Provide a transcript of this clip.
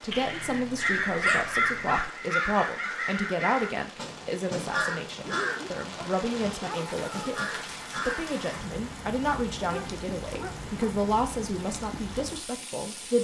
To get in some of the streetcars about 6 o'clock is a problem, and to get out again is an assassination. They're rubbing against my ankle like a kitten. But being a gentleman, I did not reach down and take it away, because the law says we must not be disrespectful to the